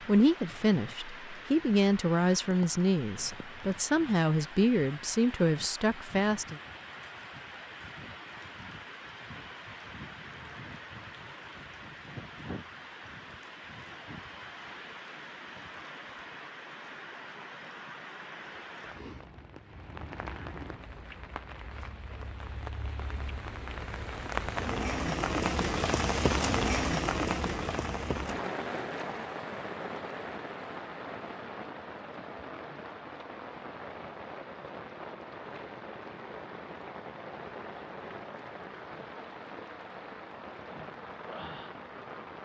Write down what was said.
When he had finished, he began to rise from his knees, but somehow his beard seemed to have stuck fast.